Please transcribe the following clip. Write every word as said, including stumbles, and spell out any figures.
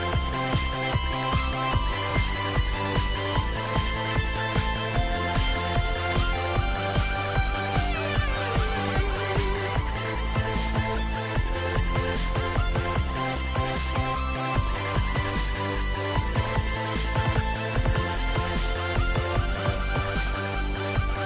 (no speech)